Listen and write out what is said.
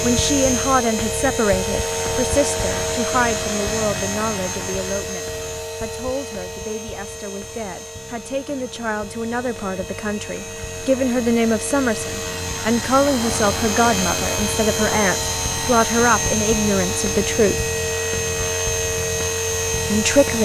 When she and Hawden had separated, her sister, to hide from the world the knowledge of the elopement, had told her the baby Esther was dead, had taken the child to another part of the country, given her the name of Summerson, and calling herself her godmother instead of her aunt, brought her up in ignorance of the truth. And trickery